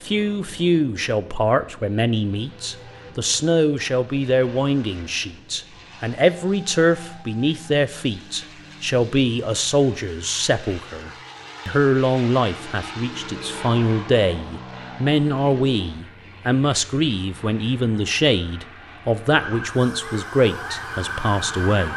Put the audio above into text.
Few shall part where many meet, the snow shall be their winding sheet, and every turf beneath their feet shall be a soldier's sepulchre. Her long life hath reached its final day. Men are we, and must grieve when even the shade of that which once was great has passed away.